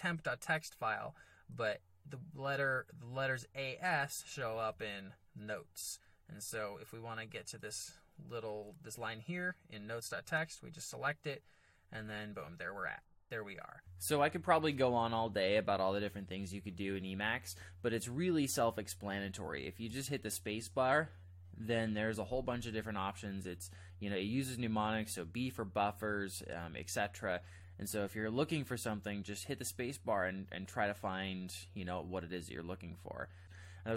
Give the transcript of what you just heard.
temp.txt file, but the letters AS show up in notes. And so if we want to get to this line here in notes.txt, we just select it, and then boom, there we are. So I could probably go on all day about all the different things you could do in Emacs, but it's really self-explanatory. If you just hit the space bar, then there's a whole bunch of different options. It's, it uses mnemonics, so B for buffers, etc. And so if you're looking for something, just hit the space bar and try to find, what it is that you're looking for.